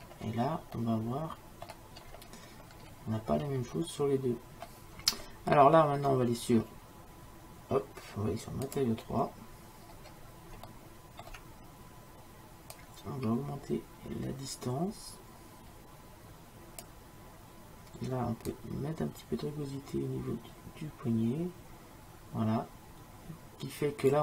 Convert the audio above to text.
Et là, on va voir, on n'a pas la même chose sur les deux. Alors là, maintenant, on va aller sur, hop, on va aller sur matériau 3. On va augmenter la distance. Là, on peut mettre un petit peu de rugosité au niveau du poignet. Voilà. Qui fait que là,